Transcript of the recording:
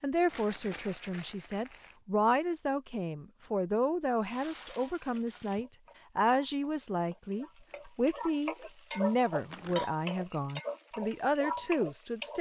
And therefore, Sir Tristram, she said, ride as thou came, for though thou hadst overcome this knight, as ye was likely, with thee never would I have gone. And the other two stood still.